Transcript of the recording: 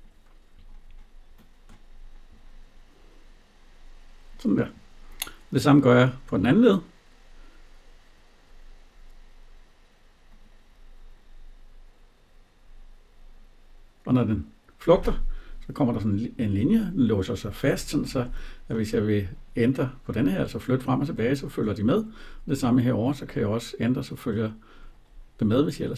Sådan der. Det samme gør jeg på den anden led. Og når den flugter, så kommer der sådan en linje, den låser sig fast, sådan så at hvis jeg vil ændre på denne her, altså flytte frem og tilbage, så følger de med. Det samme herover, så kan jeg også ændre, så følger det med, hvis jeg ellers